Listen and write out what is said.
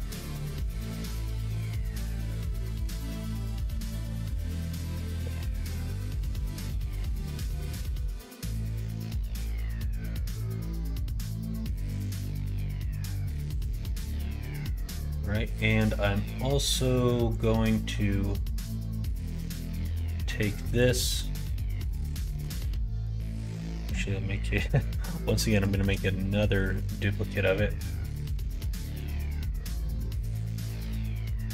Right, and I'm also going to take this. Actually, I'll make it once again. I'm going to make another duplicate of it.